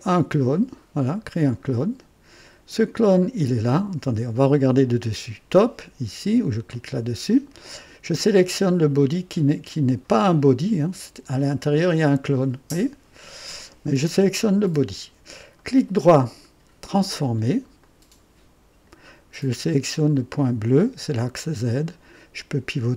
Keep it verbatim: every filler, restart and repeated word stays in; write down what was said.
un clone, voilà, créer un clone. Ce clone, il est là. Attendez, on va regarder de dessus. Top, ici, où je clique là-dessus. Je sélectionne le body qui n'est pas un body. Hein. À l'intérieur, il y a un clone. Vous voyez? Mais je sélectionne le body. Clic droit, transformer. Je sélectionne le point bleu, c'est l'axe Z. Je peux pivoter.